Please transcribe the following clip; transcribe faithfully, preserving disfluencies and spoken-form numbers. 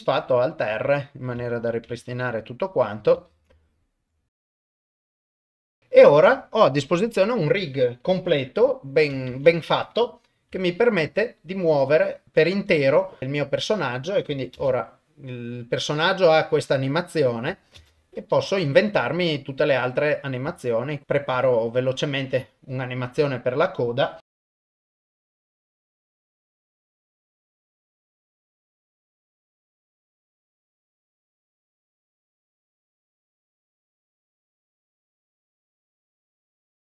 fatto Alt R in maniera da ripristinare tutto quanto. E ora ho a disposizione un rig completo, ben, ben fatto, che mi permette di muovere per intero il mio personaggio, e quindi ora il personaggio ha questa animazione e posso inventarmi tutte le altre animazioni. Preparo velocemente un'animazione per la coda.